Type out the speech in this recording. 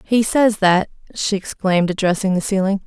"He says that," she exclaimed, addressing the ceiling.